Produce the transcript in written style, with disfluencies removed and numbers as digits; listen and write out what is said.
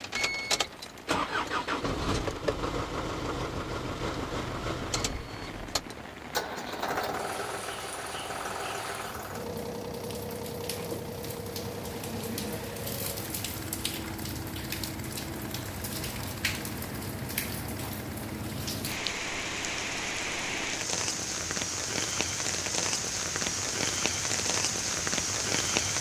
(no speech)